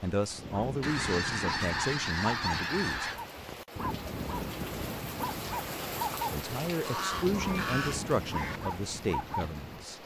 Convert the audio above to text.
and thus all the resources of taxation might come to Greece. Entire exclusion and destruction of the state governments.